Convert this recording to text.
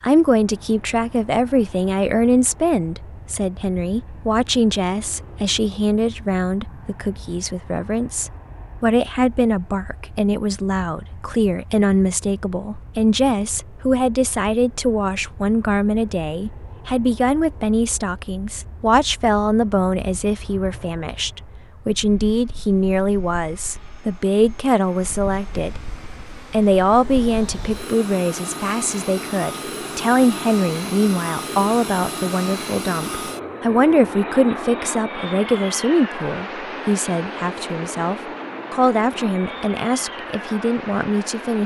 I'm going to keep track of everything I earn and spend, said Henry, watching Jess as she handed round the cookies with reverence. But it had been a bark, and it was loud, clear, and unmistakable. And Jess, who had decided to wash one garment a day, had begun with Benny's stockings. Watch fell on the bone as if he were famished, which indeed he nearly was. The big kettle was selected, and they all began to pick blueberries as fast as they could, telling Henry, meanwhile, all about the wonderful dump. I wonder if we couldn't fix up a regular swimming pool, he said half to himself, called after him and asked if he didn't want me to finish